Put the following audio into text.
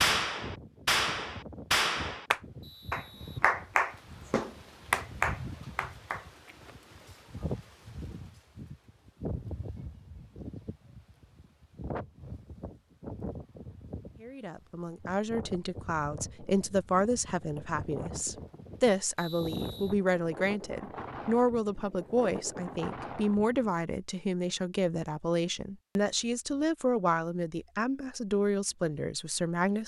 Carried up among azure-tinted clouds into the farthest heaven of happiness. This, I believe, will be readily granted, nor will the public voice, I think, be more divided to whom they shall give that appellation, and that she is to live for a while amid the ambassadorial splendors with Sir Magnus